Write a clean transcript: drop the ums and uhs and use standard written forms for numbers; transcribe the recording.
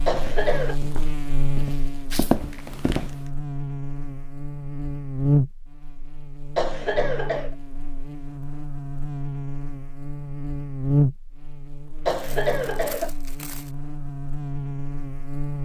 (no speech)